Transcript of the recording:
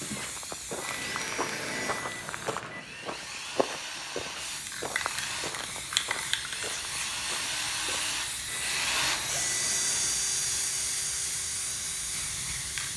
(no speech)